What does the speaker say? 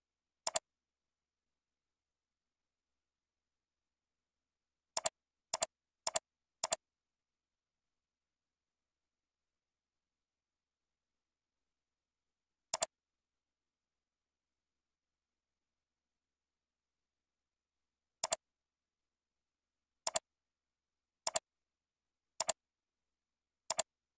(no speech)